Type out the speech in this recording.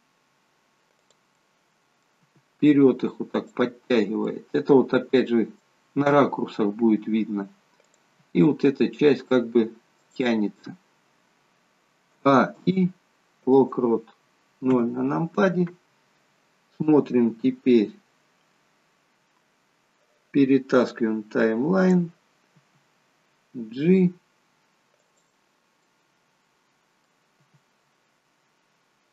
Вперед их вот так подтягивает. Это вот опять же на ракурсах будет видно. И вот эта часть как бы тянется. И локрот 0 на нампаде. Смотрим теперь. Перетаскиваем таймлайн. G.